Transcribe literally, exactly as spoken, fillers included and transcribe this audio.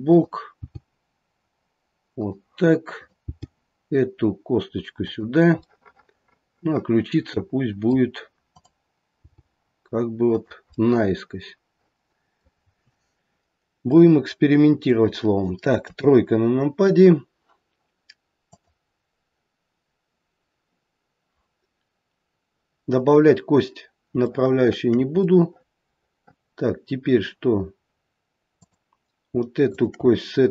бок. Вот так. Эту косточку сюда. Ну а ключица пусть будет как бы вот наискось. Будем экспериментировать словом. Так, тройка на нампаде. Добавлять кость направляющую не буду. Так, теперь что? Вот эту кость с